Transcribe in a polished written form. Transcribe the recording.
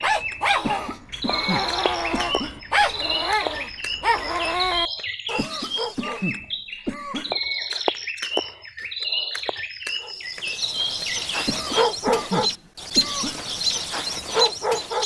(no speech)